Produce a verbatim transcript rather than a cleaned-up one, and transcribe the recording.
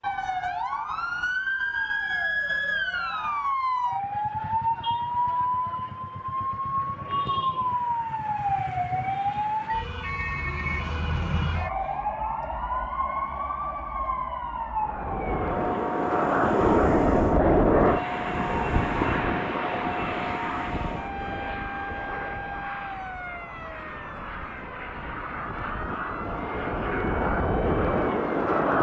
(no speech)